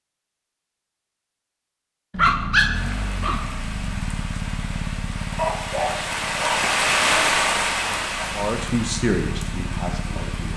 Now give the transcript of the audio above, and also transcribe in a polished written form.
Far too serious to be classified.